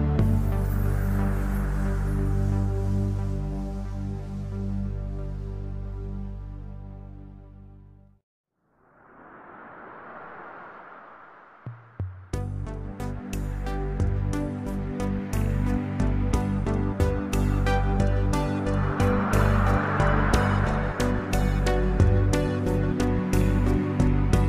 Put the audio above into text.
(no speech)